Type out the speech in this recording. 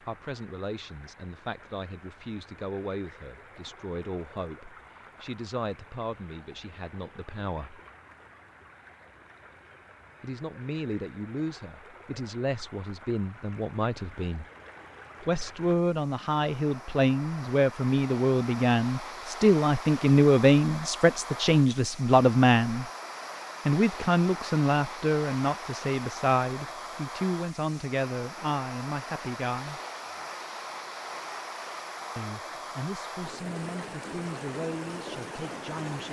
Our present relations and the fact that I had refused to go away with her destroyed all hope. She desired to pardon me, but she had not the power. It is not merely that you lose her, it is less what has been than what might have been. Westward on the high-hilled plains, where for me the world began, still I think in newer veins frets the changeless blood of man. And with kind looks and laughter, and naught to say beside, we two went on together, I and my happy guy. And this for some month of things the ways shall take John